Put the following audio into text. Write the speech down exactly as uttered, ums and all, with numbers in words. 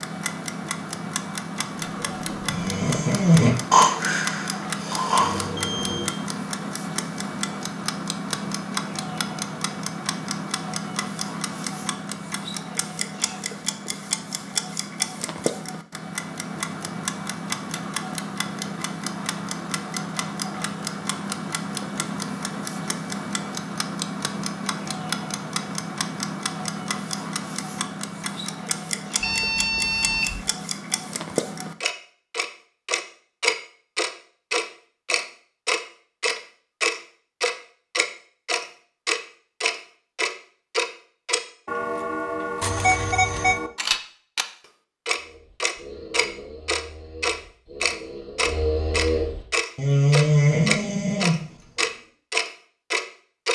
Mm-hmm.